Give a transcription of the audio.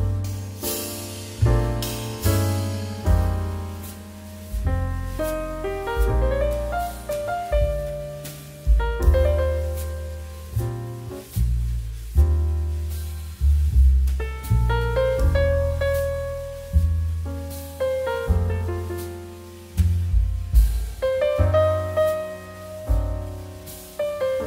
(no speech)